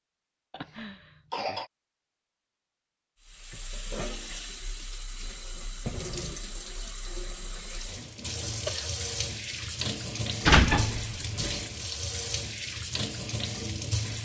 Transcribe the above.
(no speech)